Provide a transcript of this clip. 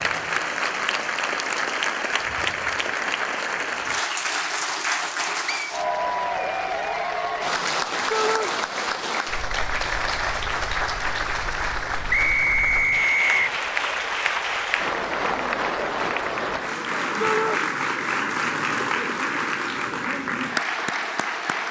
(no speech)